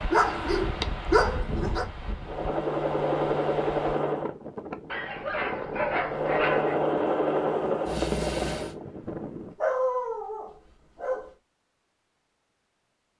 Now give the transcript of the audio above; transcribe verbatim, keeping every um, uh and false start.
(no speech)